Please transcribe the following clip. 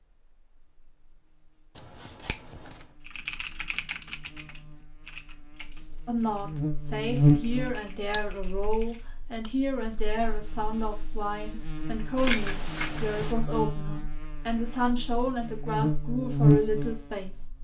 A nod, save here and there a row, and here and there a sound of swine, and Corney, where it was opener, and the sun shone and the grass grew for a little space.